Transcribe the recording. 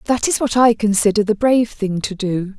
That is what I consider the brave thing to do.